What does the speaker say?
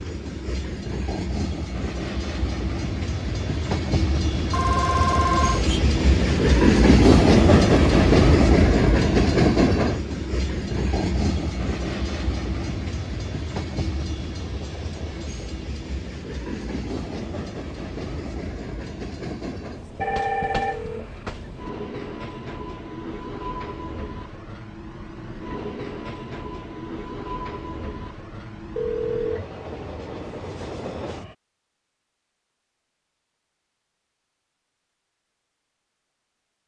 (no speech)